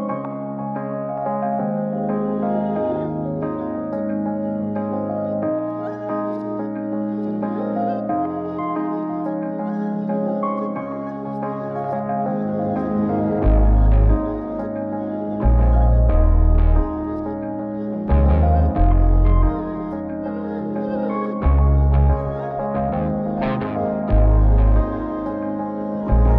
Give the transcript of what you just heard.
(no speech)